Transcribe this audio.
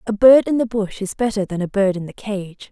A bird in the bush is better than a bird in the cage.